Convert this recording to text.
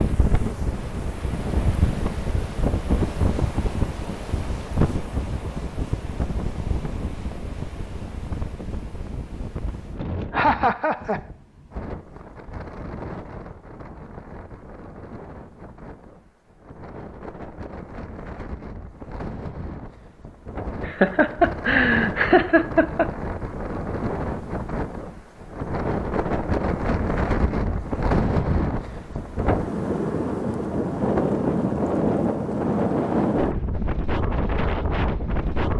(no speech)